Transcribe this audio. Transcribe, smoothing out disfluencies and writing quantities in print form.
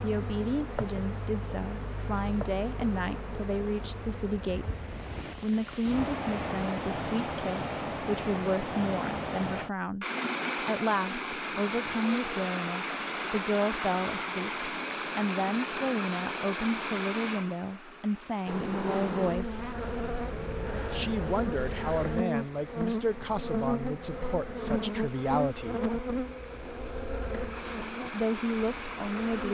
The obedient pigeons did so, flying day and night till they reached the city gates, when the queen dismissed them with a sweet kiss which was worth more than her crown. At last, overcome with weariness, the girl fell asleep, and then Florina opened the little window and sang in a low voice. She wondered how a man like Mr. Casaubon would support such triviality. Though he looked only a